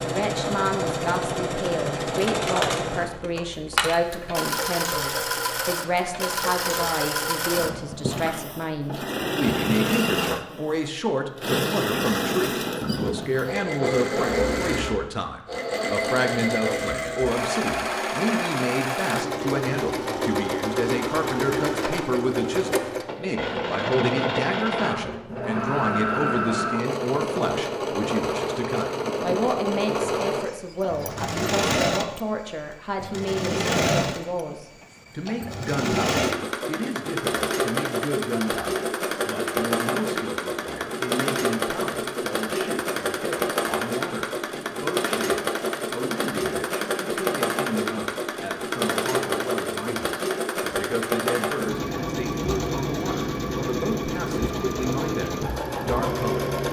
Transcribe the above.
The wretched man was ghastly pale, great drops of perspiration stood out upon his temples. His restless, haggard eyes revealed his distress of mind. Leaving a handkerchief or a short to flutter from a tree will scare animals of prey for a short time. A fragment of flint or obsidian may be made fast to a handle, to be used as a carpenter cuts paper with a chisel, maybe by holding it dagger fashion and drawing it over the skin or flesh which he wishes to cut. By what immense efforts of will, at the cost of what torture, had he made himself what he was? To make gunpowder, it is difficult to make good gunpowder, but there is no skill required in making powder that will shake and fail on water. Both shapes, or windy which, could get in the gun at some proper weather mining. To pick up the dead birds, they float on the water, or the boat passes quickly by them. Dark color.